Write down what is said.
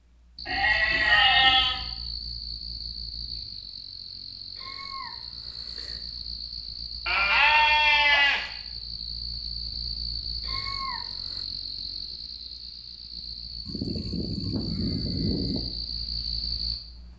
(no speech)